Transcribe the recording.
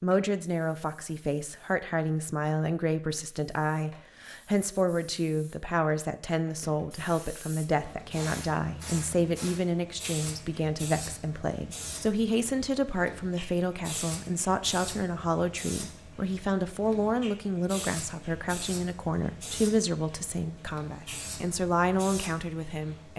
Modred's narrow foxy face, heart-hiding smile, and gray persistent eye, henceforward too, the powers that tend the soul to help it from the death that cannot die, and save it even in extremes, began to vex and plague. So he hastened to depart from the fatal castle, and sought shelter in a hollow tree, where he found a forlorn-looking little grasshopper crouching in a corner, too miserable to sing combat. And Sir Lionel encountered with him,